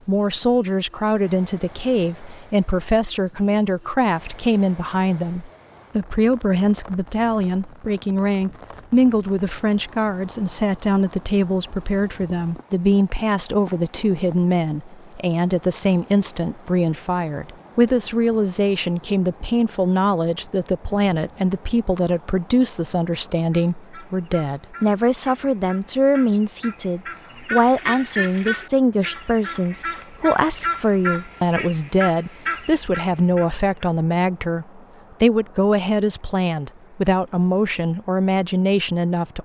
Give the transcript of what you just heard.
More soldiers crowded into the cave, and Professor Commander Kraft came in behind them. The Preobrazhensk battalion, breaking rank, mingled with the French guards and sat down at the tables prepared for them. The beam passed over the two hidden men, and at the same instant Brienne fired. With this realization came the painful knowledge that the planet and the people that had produced this understanding were dead. Never suffer them to remain seated while answering distinguished persons who ask for you. The planet was dead. This would have no effect on the Magter. They would go ahead as planned, without emotion or imagination enough to